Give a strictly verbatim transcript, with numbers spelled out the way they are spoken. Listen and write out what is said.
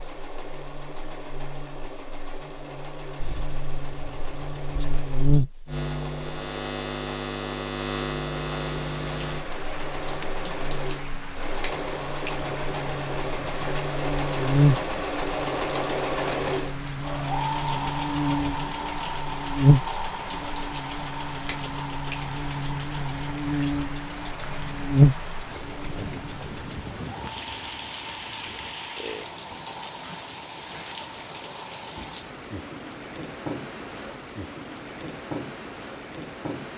(no speech)